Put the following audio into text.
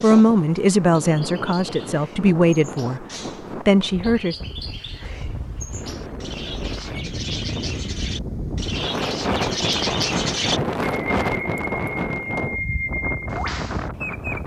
For a moment, Isabel's answer caused itself to be waited for. Then she heard her.